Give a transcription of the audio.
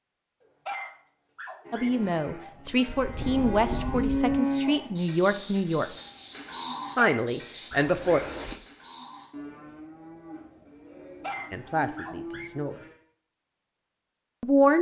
W. Moe, 314 West 42nd Street, New York, New York. Finally, and before and placidly to snore. Warned